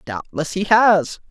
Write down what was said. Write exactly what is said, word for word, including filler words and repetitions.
Doubtless he has.